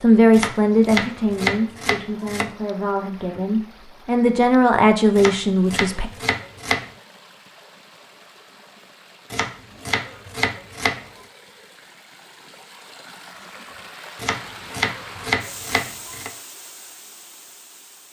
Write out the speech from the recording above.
some very splendid entertainment which Madame Clairval had given, and the general adulation which was paid.